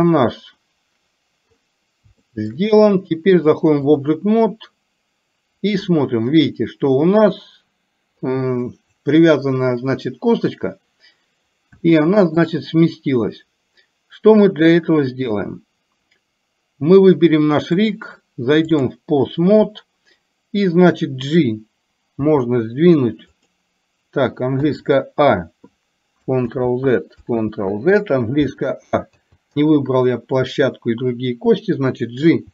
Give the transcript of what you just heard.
Наш сделан. Теперь заходим в Object Mode и смотрим. Видите, что у нас привязана, значит, косточка, и она, значит, сместилась. Что мы для этого сделаем? Мы выберем наш риг, зайдем в Pose Mode и, значит, G можно сдвинуть. Так, английское A, Ctrl-Z, Ctrl-Z, английское A. Не выбрал я площадку и другие кости, значит G